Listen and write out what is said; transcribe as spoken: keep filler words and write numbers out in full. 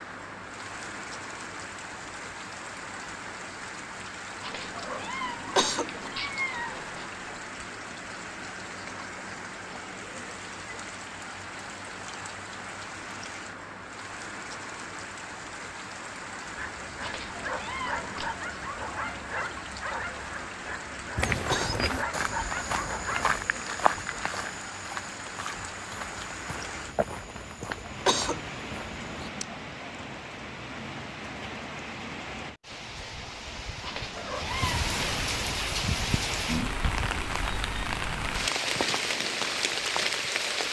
(no speech)